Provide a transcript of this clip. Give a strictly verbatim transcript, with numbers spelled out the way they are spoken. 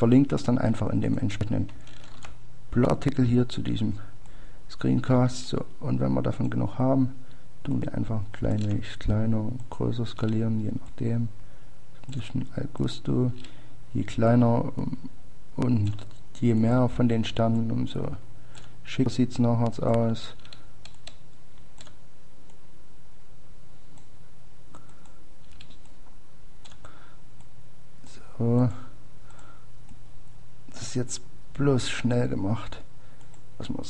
verlinke das dann einfach in dem entsprechenden Blogartikel hier zu diesem Screencast. So, und wenn wir davon genug haben, tun wir einfach ein klein wenig kleiner, größer skalieren, je nachdem. Ein bisschen al gusto. Je kleiner und je mehr von den Sternen, umso schicker sieht es nachher aus. So. Das ist jetzt bloß schnell gemacht. Was man